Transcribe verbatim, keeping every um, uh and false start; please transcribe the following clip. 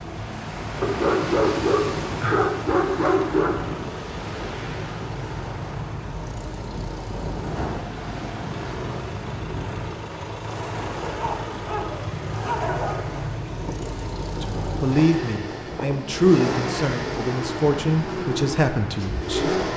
Believe me, I am truly concerned for the misfortune which has happened to you.